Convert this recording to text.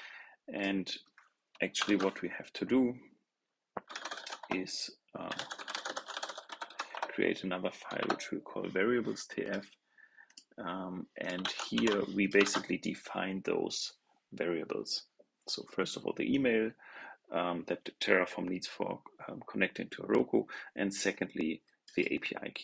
And actually what we have to do is create another file which we'll call variables.tf, and here we basically define those variables. So first of all, the email that Terraform needs for connecting to Heroku, and secondly, the API key.